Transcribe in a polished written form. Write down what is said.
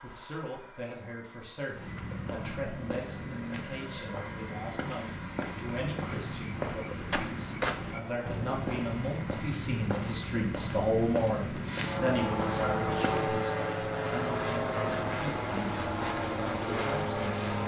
With Cyril, they had heard for certain that threatened excommunication over the last night to any Christian who broke the peace, and there had not been a monk to be seen in the streets the whole morning. Then he would desire to show himself, and was so filled with wisdom that he spoke of his absence.